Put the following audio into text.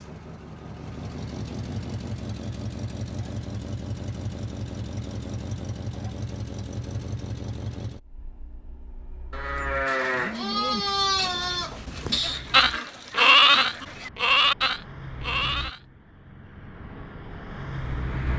(no speech)